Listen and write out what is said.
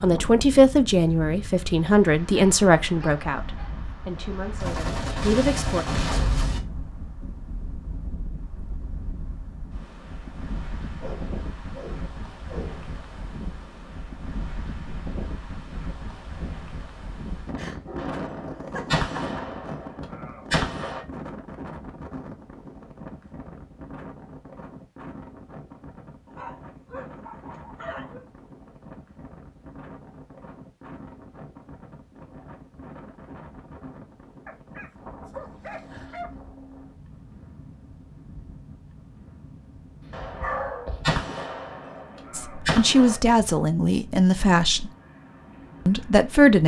On the 25th of January, 1500, the insurrection broke out, and 2 months later, native explorers and she was dazzlingly in the fashion that Ferdinand